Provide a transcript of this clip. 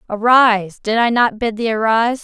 Arise! Did I not bid thee arise?